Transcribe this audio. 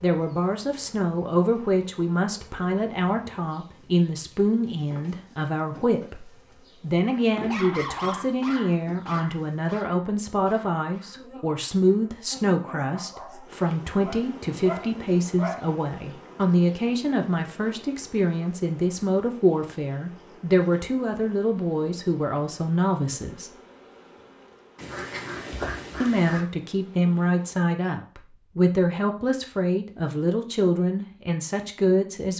There were bars of snow over which we must pilot our top in the spoon end of our whip. Then again we would toss it in the air onto another open spot of ice or smooth snow crust from 20 to 50 paces away. On the occasion of my first experience in this mode of warfare, there were 2 other little boys who were also novices. The matter to keep them right side up, with their helpless freight of little children and such goods as